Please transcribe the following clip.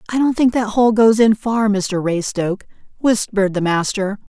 "I don't think that hole goes in far, Mr. Raystoke," whispered the master.